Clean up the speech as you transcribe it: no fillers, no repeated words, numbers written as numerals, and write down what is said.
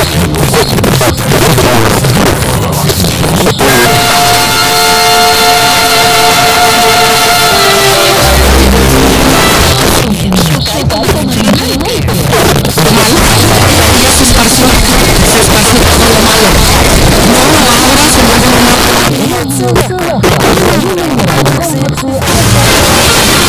(no speech)